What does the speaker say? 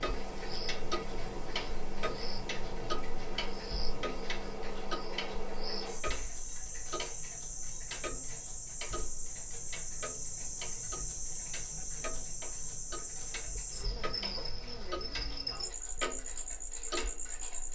(no speech)